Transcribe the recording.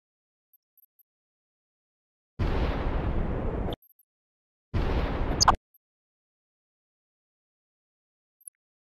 (no speech)